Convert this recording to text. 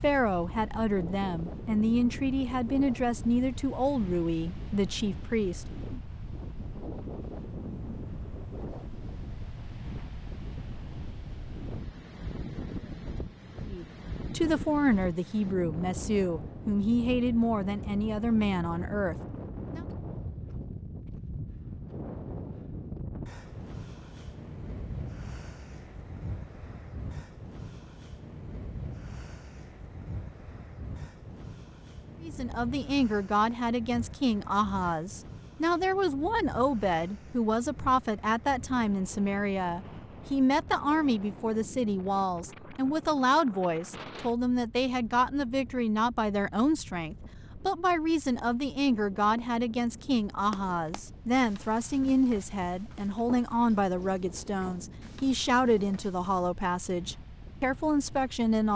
Pharaoh had uttered them, and the entreaty had been addressed neither to old Rui, the chief priest, to the foreigner, the Hebrew, Mesu, whom he hated more than any other man on earth. Of the anger God had against King Ahaz. Now there was one Obed, who was a prophet at that time in Samaria. He met the army before the city walls, and with a loud voice told them that they had gotten the victory not by their own strength, but by reason of the anger God had against King Ahaz. Then, thrusting in his head and holding on by the rugged stones, he shouted into the hollow passage. Careful inspection and